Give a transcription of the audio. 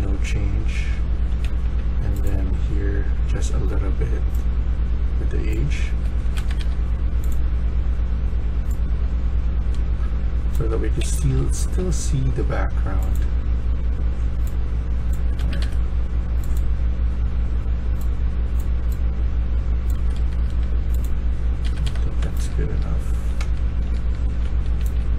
no change, and then here just a little bit with the age, so that we can still see the background. I think that's good enough.